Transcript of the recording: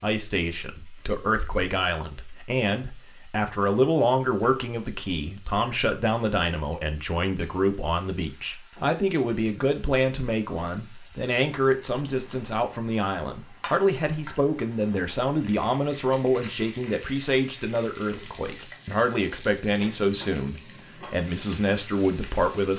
ice station to Earthquake Island, and after a little longer working of the key, Tom shut down the dynamo and joined the group on the beach. I think it would be a good plan to make one, then anchor it some distance out from the island. Hardly had he spoken than there sounded the ominous rumble and shaking that presaged another earthquake. I hardly expected any so soon, and Mrs. Nestor would depart with us